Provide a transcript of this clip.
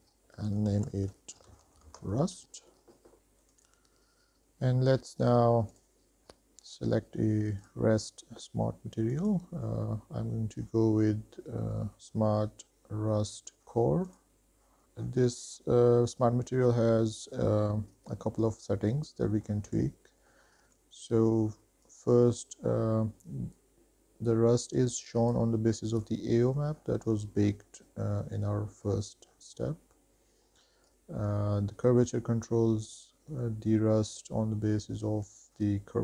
and name it Rust. And let's now select a REST smart material. I'm going to go with Smart Rust Core. This smart material has a couple of settings that we can tweak. So first, the Rust is shown on the basis of the AO map that was baked in our first step. The curvature controls the Rust on the basis of the curvature